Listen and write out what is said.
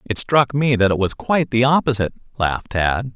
It struck me that it was quite the opposite, laughed Tad.